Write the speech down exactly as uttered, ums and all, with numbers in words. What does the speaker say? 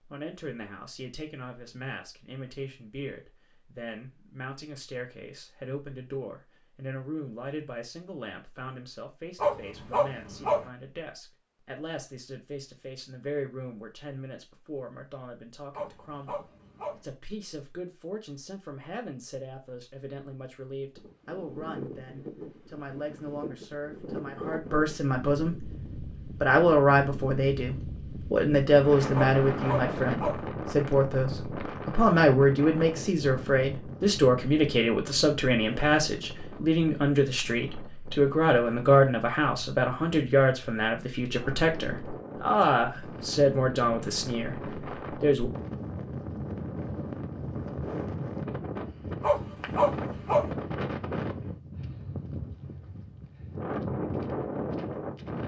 On entering the house he had taken off his mask and imitation beard, then, mounting a staircase, had opened a door, and in a room lighted by a single lamp found himself face to face with a man seated behind a desk. At last they stood face to face in the very room where ten minutes before Mordaunt had been talking to Cromwell. "It's a piece of good fortune sent from heaven," said Athos, evidently much relieved. "I will run, then, till my legs no longer serve, till my heart bursts in my bosom; but I will arrive before they do." "What in the devil is the matter with you, my friend?" said Porthos. "Upon my word, you would make Caesar afraid." This door communicated with the subterranean passage, leading under the street, to a grotto in the garden of a house about a hundred yards from that of the future Protector. "Ah!" said Mordaunt with a sneer, "there's